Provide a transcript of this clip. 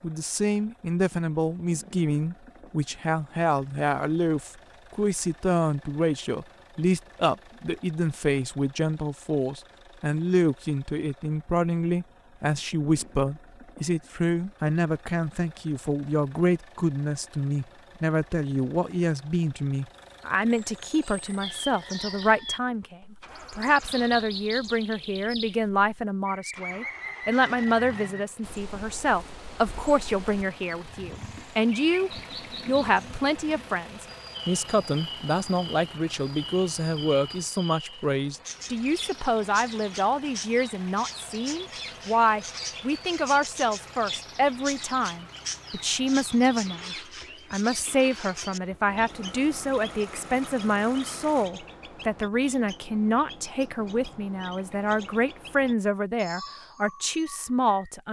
with the same indefinable misgiving which had held her aloof, crazy turn to Rachel, lifted up the hidden face with gentle force and looked into it imploringly as she whispered, "Is it true? I never can thank you for your great goodness to me, never tell you what he has been to me." I meant to keep her to myself until the right time came. Perhaps in another year bring her here and begin life in a modest way, and let my mother visit us and see for herself. Of course you'll bring her here with you. And you'll have plenty of friends. Miss Cotton does not like Rachel because her work is so much praised. Do you suppose I've lived all these years and not seen? Why, we think of ourselves first every time. But she must never know. I must save her from it if I have to do so at the expense of my own soul. That the reason I cannot take her with me now is that our great friends over there are too small to